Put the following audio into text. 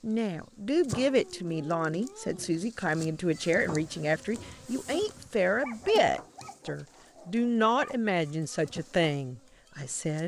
"Now, do give it to me, Lonnie," said Susie, climbing into a chair and reaching after him. "You ain't fair a bit." "Do not imagine such a thing," I said.